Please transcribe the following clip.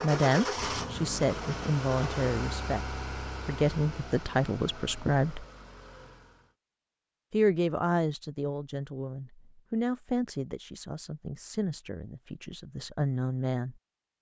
"Madame?" she said, with involuntary respect, forgetting that the title was proscribed. Fear gave eyes to the old gentlewoman, who now fancied that she saw something sinister in the features of this unknown man.